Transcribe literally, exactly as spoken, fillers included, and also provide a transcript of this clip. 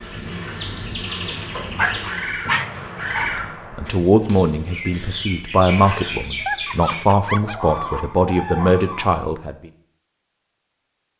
And towards morning had been perceived by a market woman, not far from the spot where the body of the murdered child had been.